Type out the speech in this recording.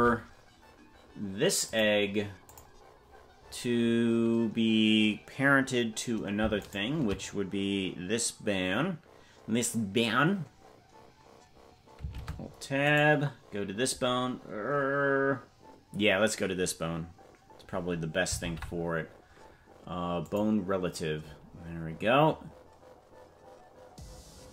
this egg to be parented to another thing, which would be this ban. Hold tab, go to this bone. Yeah, let's go to this bone. It's probably the best thing for it. Bone relative. There we go.